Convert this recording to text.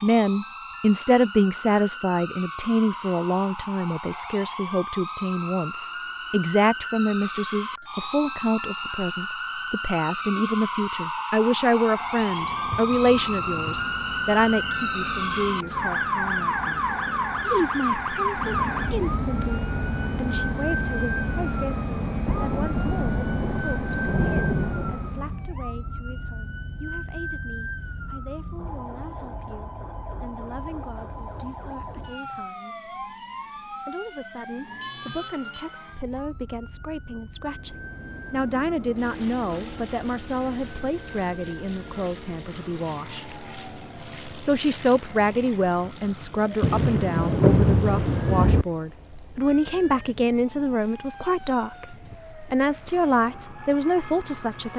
Men, instead of being satisfied in obtaining for a long time what they scarcely hope to obtain once, exact from their mistresses a full account of the present, the past, and even the future. I wish I were a friend, a relation of yours, that I might keep you from doing yourself harm like this. Leave my princess instantly. And she waved her wings so fiercely that once more the sea hawk took a kiss and flapped away to his home. You have aided me, I therefore will now help you, and the loving God will do so at all times. And all of a sudden, the book under Tech's pillow began scraping and scratching. Now Dinah did not know but that Marcella had placed Raggedy in the clothes hamper to be washed. So she soaped Raggedy well and scrubbed her up and down over the rough washboard. But when he came back again into the room it was quite dark, and as to a light, there was no thought of such a thing.